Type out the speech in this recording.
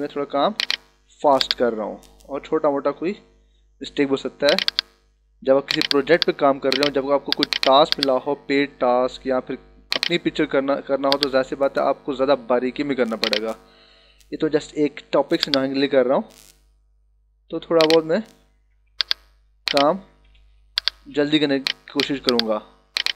मैं थोड़ा काम फास्ट कर रहा हूँ और छोटा मोटा कोई मिस्टेक हो सकता है। जब आप किसी प्रोजेक्ट पे काम कर रहे हो, जब आपको कोई टास्क मिला हो, पेड टास्क या फिर अपनी पिक्चर करना हो, तो ज़ाहिर सी बात है आपको ज़्यादा बारीकी में करना पड़ेगा। ये तो जस्ट एक टॉपिक समझाने के लिए कर रहा हूँ, तो थोड़ा बहुत मैं काम जल्दी करने की कोशिश करूँगा।